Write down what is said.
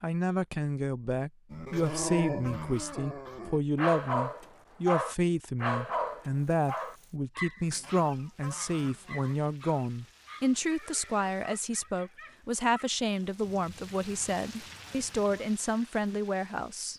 I never can go back. You have saved me, Christy, for you love me. You have faith in me, and that will keep me strong and safe when you're gone. In truth, the squire, as he spoke, was half ashamed of the warmth of what he said. He stored in some friendly warehouse.